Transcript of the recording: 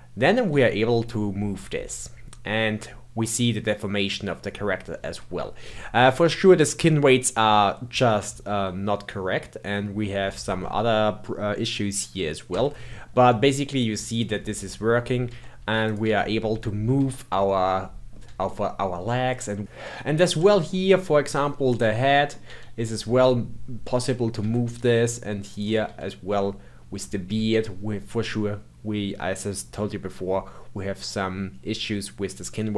Then we are able to move this, and we see the deformation of the character as well. For sure the skin weights are just not correct, and we have some other issues here as well. But basically you see that this is working, and we are able to move our legs, and as well here, for example, the head is as well possible to move this, and here as well with the beard, for sure, as I told you before, we have some issues with the skin